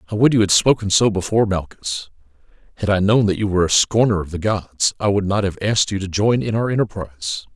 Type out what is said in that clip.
I would you had spoken so before, Malchus. Had I known that you were a scorner of the gods, I would not have asked you to join in our enterprise.